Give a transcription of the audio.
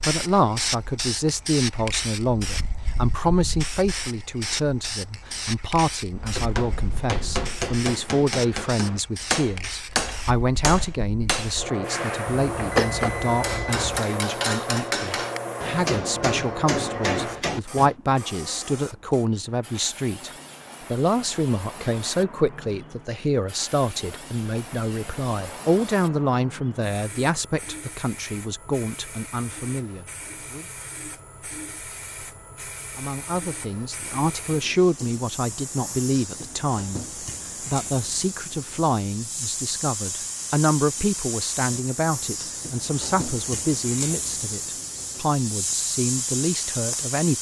But at last I could resist the impulse no longer, and promising faithfully to return to them, and parting, as I will confess, from these 4-day friends with tears, I went out again into the streets that have lately been so dark and strange and empty. Haggard special constables with white badges stood at the corners of every street. The last remark came so quickly that the hearer started and made no reply. All down the line from there, the aspect of the country was gaunt and unfamiliar. Among other things, the article assured me what I did not believe at the time, that the secret of flying was discovered. A number of people were standing about it, and some sappers were busy in the midst of it. Pine Woods seemed the least hurt of any